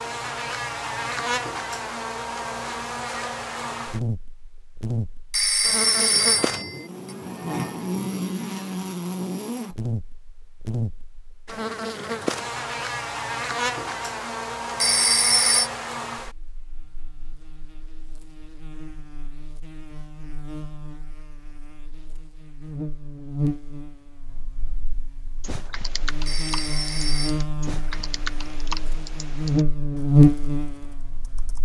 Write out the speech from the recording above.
(no speech)